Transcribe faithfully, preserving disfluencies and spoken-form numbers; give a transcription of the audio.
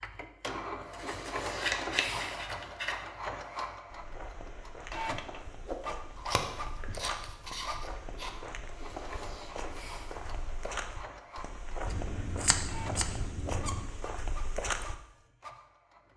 (no speech)